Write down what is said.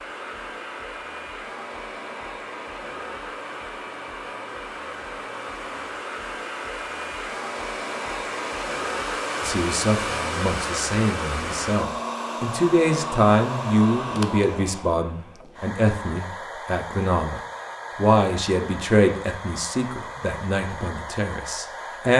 To suffer amongst the same as yourself. In 2 days' time, you will be at Wiesbaden and Ethne at Granada. Why she had betrayed Ethne's secret that night upon the terrace,